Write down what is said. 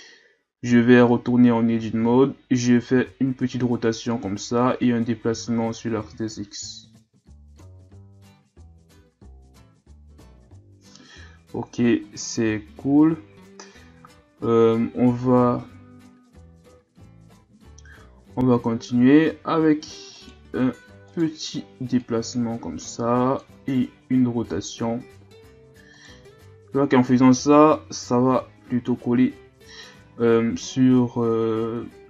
Je vais retourner en Edit Mode. Je fais une petite rotation comme ça et un déplacement sur l'axe des X. Ok, c'est cool. On va continuer avec un petit déplacement comme ça et une rotation. Je vois qu'en faisant ça, ça va plutôt coller sur